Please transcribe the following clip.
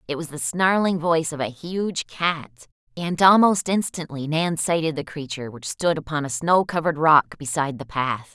It was the snarling voice of a huge cat. And almost instantly Nan sighted the creature, which stood upon a snow-covered rock beside the path.